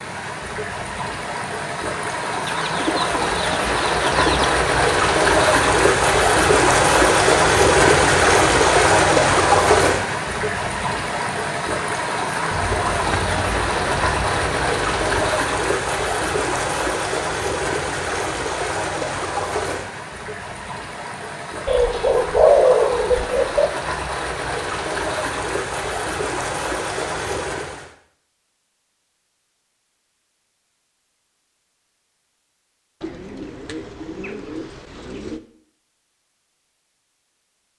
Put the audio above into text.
(no speech)